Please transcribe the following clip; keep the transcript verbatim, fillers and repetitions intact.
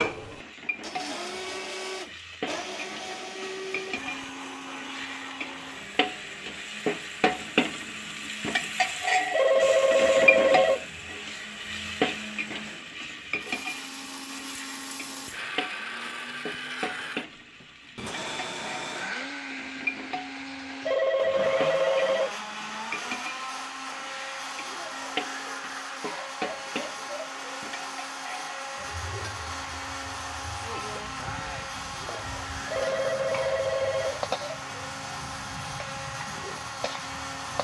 (no speech)